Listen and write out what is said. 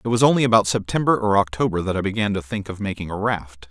It was only about September or October that I began to think of making a raft.